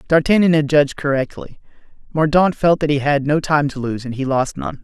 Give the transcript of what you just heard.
D'Artagnan had judged correctly. Mordaunt felt that he had no time to lose, and he lost none.